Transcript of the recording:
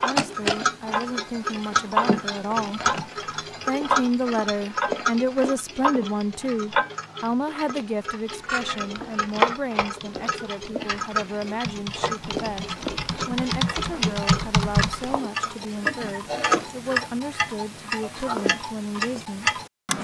Honestly, I wasn't thinking much about her at all. Then came the letter, and it was a splendid one, too. Alma had the gift of expression and more brains than Exeter people had ever imagined she possessed. When an Exeter girl had allowed so much to be inferred, it was understood to be equivalent to an engagement.